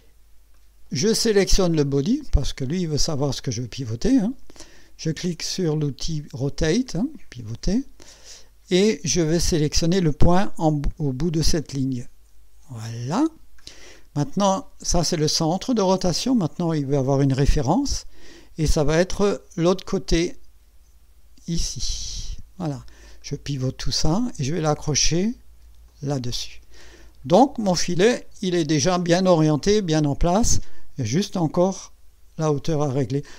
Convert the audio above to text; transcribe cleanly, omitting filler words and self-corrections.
Je sélectionne le body, parce que lui il veut savoir ce que je veux pivoter. Je clique sur l'outil Rotate, pivoter, et je vais sélectionner le point au bout de cette ligne. Voilà. Maintenant, ça c'est le centre de rotation. Maintenant, il va avoir une référence, et ça va être l'autre côté, ici. Voilà. Je pivote tout ça, et je vais l'accrocher là-dessus. Donc, mon filet, il est déjà bien orienté, bien en place. Il y a juste encore la hauteur à régler.